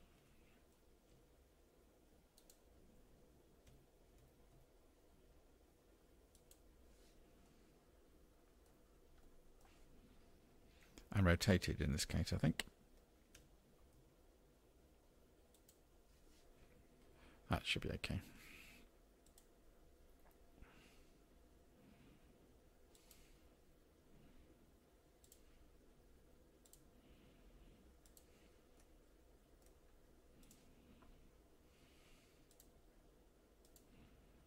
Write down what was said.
And rotated in this case, I think. That should be okay.